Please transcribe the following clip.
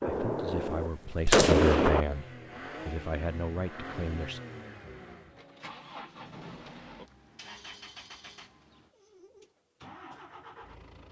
I felt as if I were placed under a ban, as if I had no right to claim their...